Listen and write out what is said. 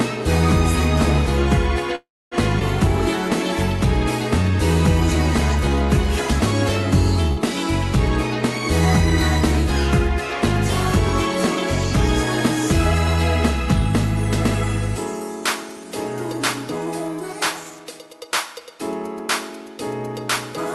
(no speech)